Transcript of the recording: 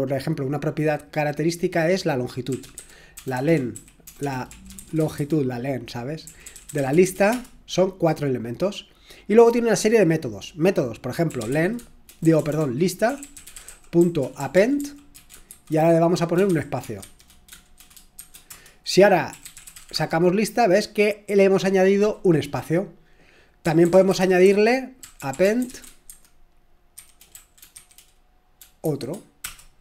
Por ejemplo, una propiedad característica es la longitud. La longitud, ¿sabes? De la lista son 4 elementos. Y luego tiene una serie de métodos. Métodos, por ejemplo, lista.append, y ahora le vamos a poner un espacio. Si ahora sacamos lista, ves que le hemos añadido un espacio. También podemos añadirle append otro.